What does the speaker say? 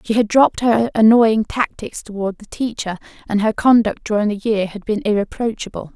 She had dropped her annoying tactics toward the teacher, and her conduct during the year had been irreproachable.